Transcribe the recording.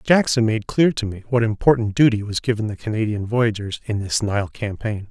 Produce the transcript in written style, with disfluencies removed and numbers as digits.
Jackson made clear to me what important duty was given the Canadian Voyageurs in this Nile campaign.